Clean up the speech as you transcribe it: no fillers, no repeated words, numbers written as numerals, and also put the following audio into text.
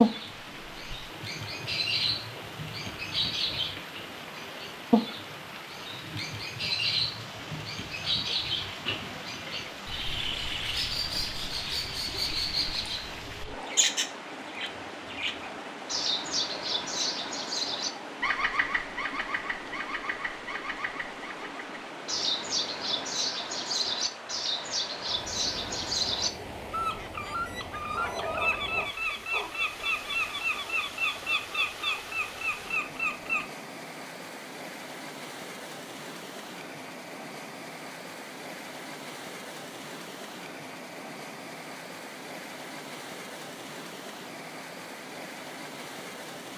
(no speech)